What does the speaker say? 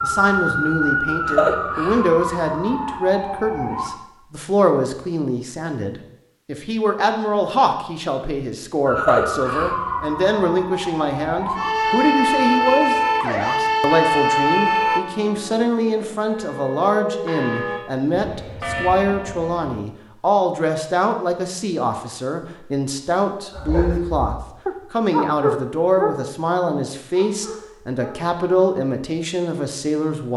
The sign was newly painted. The windows had neat red curtains. The floor was cleanly sanded. "If he were Admiral Hawke, he shall pay his score," cried Silver. And then, relinquishing my hand, "Who did you say he was?" he asked. Delightful dream, we came suddenly in front of a large inn and met Squire Trelawney, all dressed out like a sea officer in stout blue cloth, coming out of the door with a smile on his face and a capital imitation of a sailor's walk.